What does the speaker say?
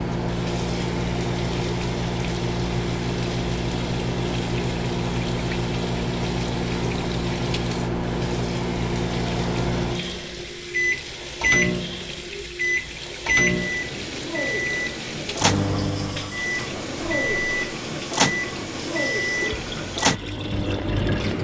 (no speech)